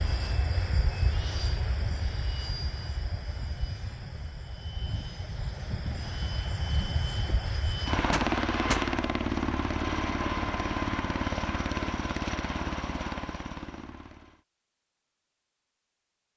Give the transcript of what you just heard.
(no speech)